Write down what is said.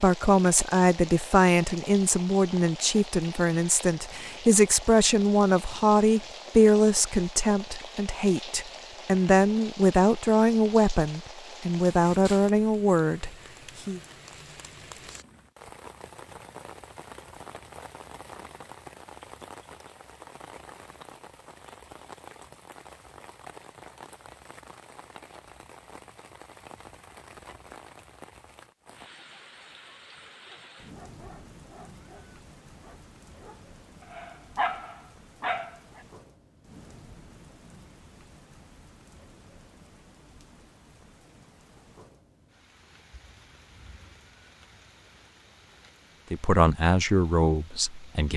Barcomas eyed the defiant and insubordinate chieftain for an instant, his expression one of haughty, fearless contempt and hate, and then, without drawing a weapon, and without uttering a word, he put on azure robes